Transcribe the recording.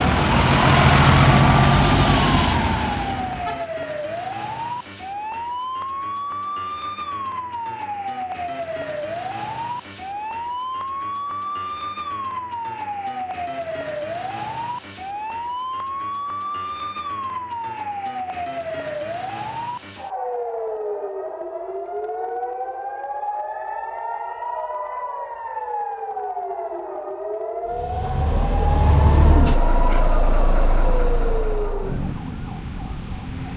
(no speech)